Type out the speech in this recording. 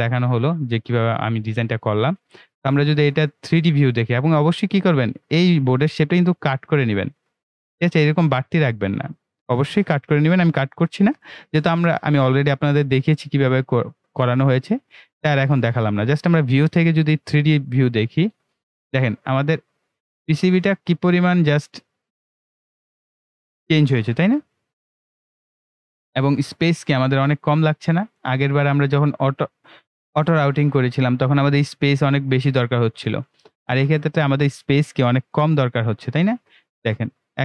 দেখানো হলো যে কিভাবে আমি ডিজাইনটা করলাম। আমরা যদি এটা 3D ভিউ দেখি, এবং অবশ্যই কি করবেন, এই বোর্ডের শেপটা কিন্তু কাট করে নেবেন, ঠিক আছে? এরকম বাড়তি রাখবেন না, অবশ্যই কাট করে নেবেন। আমি কাট করছি না, যেহেতু আমি অলরেডি আপনাদের দেখিয়েছি কিভাবে করানো হয়েছে, তার এখন দেখালাম না। জাস্ট আমরা ভিউ থেকে যদি 3D ভিউ দেখি, দেখেন আমাদের পিসিবিটা কি পরিমাণ জাস্ট চেঞ্জ হয়েছে, তাই না? এবং স্পেস কি আমাদের অনেক কম লাগছে না? আগের বার আমরা যখন অটো রাউটিং করেছিলাম তখন আমাদের স্পেস অনেক বেশি দরকার হচ্ছিল, আর এই ক্ষেত্রে আমাদের স্পেস কি অনেক কম দরকার হচ্ছে, তাই না? দেখেন